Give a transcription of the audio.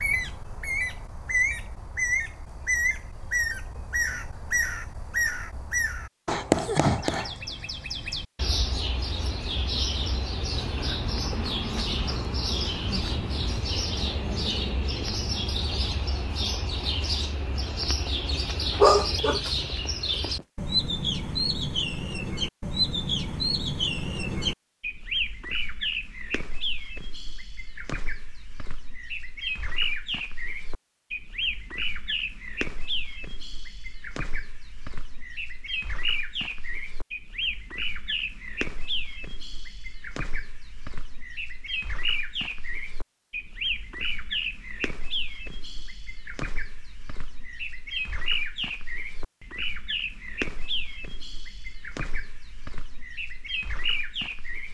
(no speech)